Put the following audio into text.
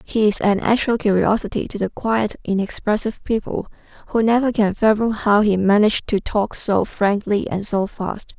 He is an actual curiosity to the quiet, inexpressive people who never can fathom how he managed to talk so frankly and so fast.